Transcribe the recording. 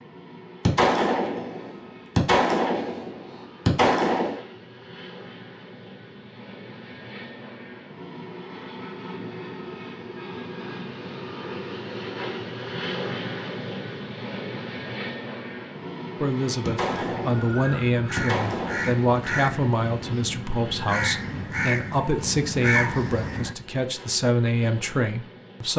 Poor Elizabeth on the 1 a.m. train, then walked half a mile to Mr. Pope's house, and up at 6 a.m. for breakfast to catch the 7 a.m. train.